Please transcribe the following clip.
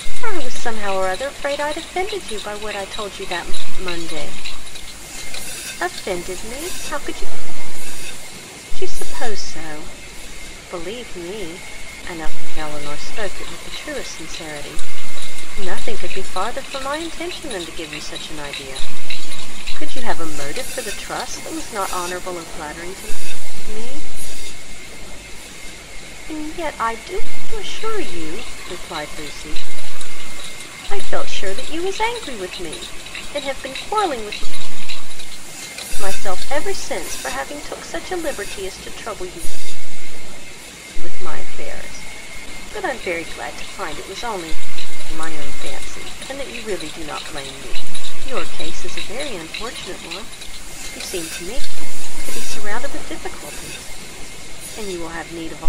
I was somehow or other afraid I'd offended you by what I told you that Monday. Offended me? How could you suppose so? Believe me, and Eleanor spoke it with the truest sincerity, nothing could be farther from my intention than to give you such an idea. Could you have a motive for the trust that was not honorable or flattering to me? And yet I do assure you, replied Lucy, I felt sure that you was angry with me, and have been quarrelling with myself ever since for having took such a liberty as to trouble you with my affairs. But I'm very glad to find it was only my own fancy, and that you really do not blame me. Your case is a very unfortunate one. You seem to me to be surrounded with difficulties, and you will have need of